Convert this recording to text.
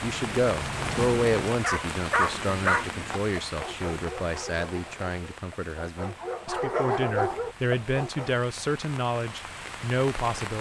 You should go. Go away at once if you don't feel strong enough to control yourself, she would reply sadly, trying to comfort her husband. Just before dinner, there had been to Darrow's certain knowledge no possibility